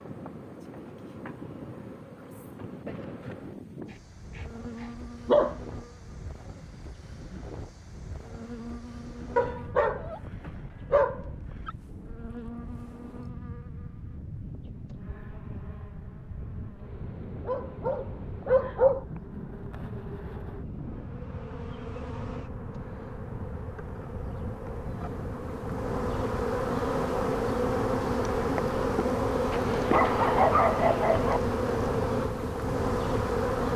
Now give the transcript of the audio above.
(no speech)